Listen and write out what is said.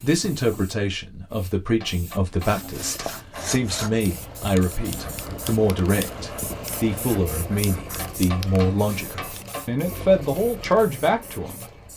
This interpretation of the preaching of the Baptist seems to me, I repeat, the more direct, the fuller of meaning, the more logical. And it fed the whole charge back to him.